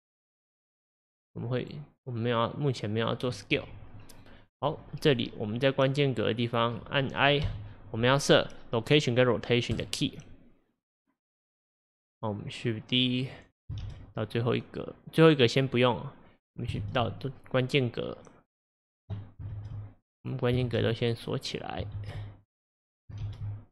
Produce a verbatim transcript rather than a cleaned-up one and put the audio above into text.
我们会我们没有目前没有要做 scale。好，这里我们在关键格的地方按 I， 我们要设 location 跟 rotation 的 key。好，我们 Shift D 到最后一格，最后一个先不用，我们去到关键格，我们关键格都先锁起来。